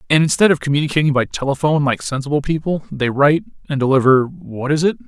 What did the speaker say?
And instead of communicating by telephone like sensible people, they write and deliver, what is it?